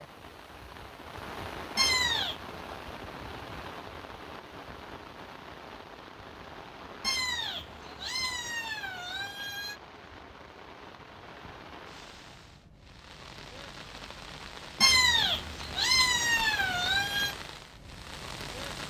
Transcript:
(no speech)